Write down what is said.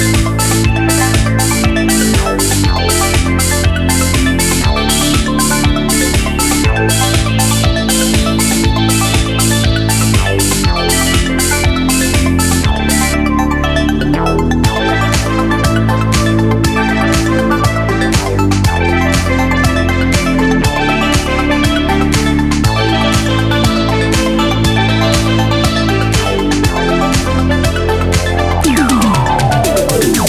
(no speech)